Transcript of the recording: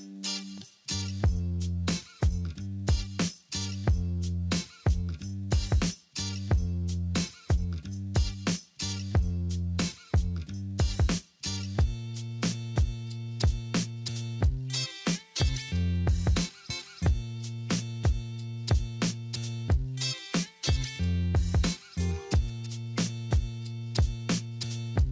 (no speech)